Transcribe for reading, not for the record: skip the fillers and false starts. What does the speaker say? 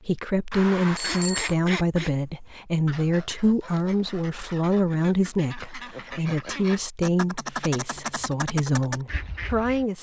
He crept in and sank down by the bed, and there 2 arms were flung around his neck, and a tear stained face sought his own. Crying